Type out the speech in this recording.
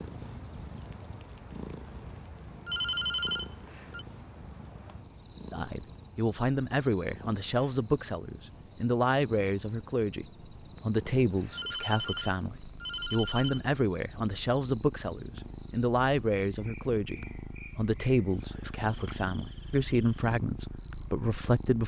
You will find them everywhere, on the shelves of booksellers, in the libraries of her clergy, on the tables of Catholic family. You will find them everywhere, on the shelves of booksellers, in the libraries of her clergy, on the tables of Catholic family. Here's hidden fragments, but reflected